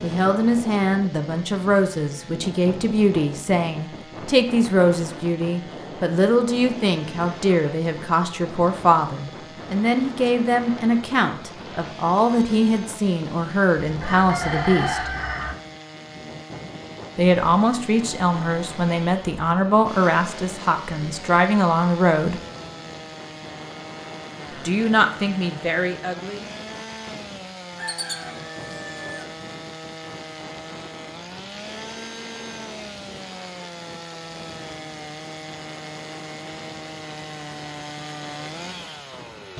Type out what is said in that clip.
He held in his hand the bunch of roses which he gave to Beauty, saying, "Take these roses, Beauty, but little do you think how dear they have cost your poor father." And then he gave them an account of all that he had seen or heard in the palace of the Beast. They had almost reached Elmhurst when they met the Honorable Erastus Hopkins driving along the road. "Do you not think me very ugly?"